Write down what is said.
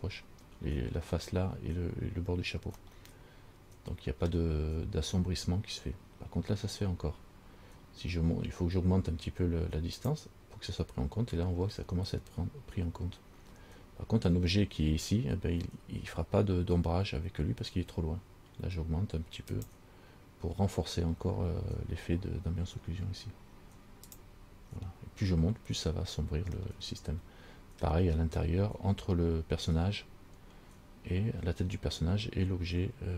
la face là et le bord du chapeau. Donc il n'y a pas d'assombrissement qui se fait. Par contre là ça se fait encore. Il faut que j'augmente un petit peu la distance pour que ça soit pris en compte, et là on voit que ça commence à être pris en compte. Par contre un objet qui est ici, eh ben, il ne fera pas d'ombrage avec lui parce qu'il est trop loin. Là j'augmente un petit peu pour renforcer encore l'effet d'ambiance occlusion ici. Voilà. Et plus je monte, plus ça va assombrir le système. Pareil à l'intérieur, entre le personnage et la tête du personnage et l'objet